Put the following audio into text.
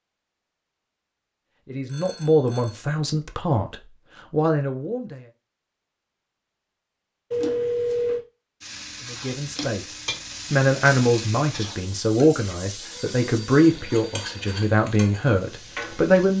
It is not more than 1,000th part, while in a warm day in a given space, men and animals might have been so organized that they could breathe pure oxygen without being hurt, but they were